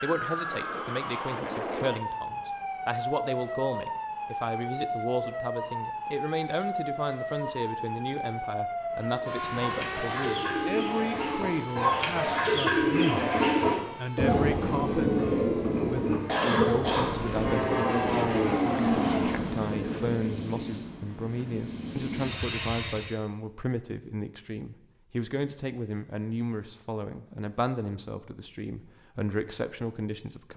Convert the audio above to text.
They won't hesitate to make the acquaintance of curling tongs. That is what they will call me, if I revisit the walls of Tabatinga. It remained only to define the frontier between the new empire and that of its neighbour, Korea. Every cradle asks of him, and every coffin with him. The whole country were divested of their flowering creepers, cacti, ferns, mosses, and bromeliads. The means of transport devised by Joam were primitive in the extreme. He was going to take with him a numerous following and abandon himself to the stream under exceptional conditions of